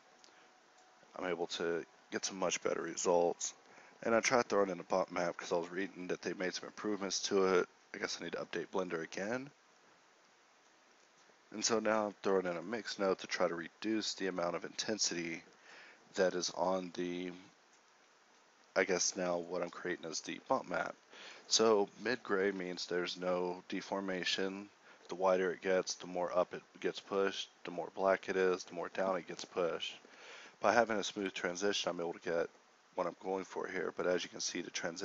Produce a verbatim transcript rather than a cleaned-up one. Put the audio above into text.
I'm able to get some much better results. And I tried throwing in a bump map because I was reading that they made some improvements to it. I guess I need to update Blender again. And so now I'm throwing in a mix node to try to reduce the amount of intensity that is on the, I guess now what I'm creating is the bump map. So mid-gray means there's no deformation. The wider it gets, the more up it gets pushed. The more black it is, the more down it gets pushed. By having a smooth transition, I'm able to get what I'm going for here. But as you can see, the transition